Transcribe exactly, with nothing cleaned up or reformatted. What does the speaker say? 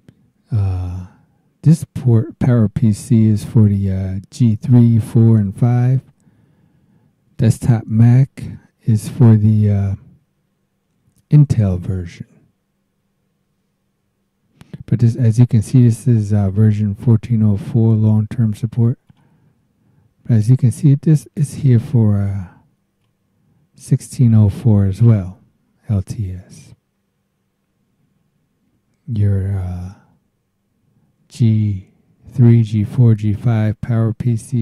Uh, this port PowerPC is for the uh, G three, four, and five. Desktop Mac is for the uh, Intel version. But this, as you can see, this is uh, version fourteen oh four long-term support. But as you can see, this is here for uh, sixteen oh four as well, L T S. Your uh, G three, G four, G five PowerPC